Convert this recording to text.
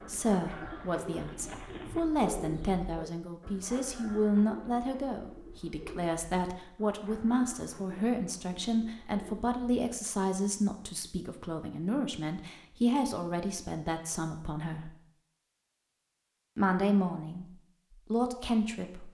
Sir, was the answer. For less than 10,000 gold pieces he will not let her go. He declares that, what with masters for her instruction and for bodily exercises, not to speak of clothing and nourishment, he has already spent that sum upon her. Monday morning. Lord Cantrip